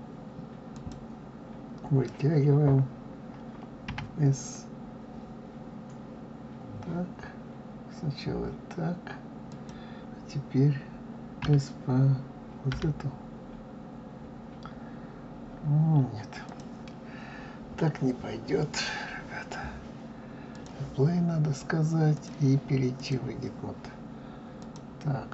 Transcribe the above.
Вытягиваем из так, сначала так, а теперь СП вот эту. Нет, так не пойдет, ребята. Play надо сказать и перейти в edit mode. Так,